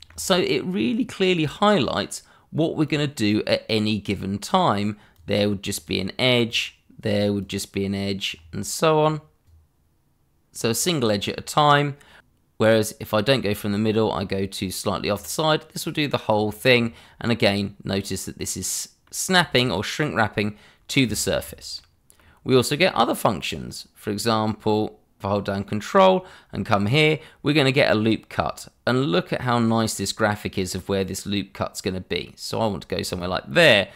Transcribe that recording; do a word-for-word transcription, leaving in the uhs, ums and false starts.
So it really clearly highlights what we're going to do at any given time. There would just be an edge, there would just be an edge, and so on. So a single edge at a time. Whereas if I don't go from the middle, I go to slightly off the side, this will do the whole thing. And again, notice that this is snapping or shrink wrapping to the surface. We also get other functions. For example, if I hold down Control and come here, we're going to get a loop cut. And look at how nice this graphic is of where this loop cut's going to be. So I want to go somewhere like there.